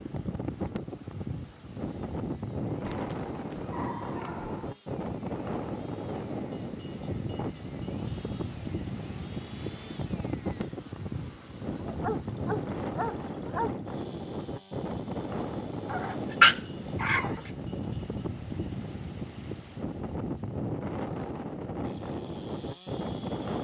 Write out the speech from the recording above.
(no speech)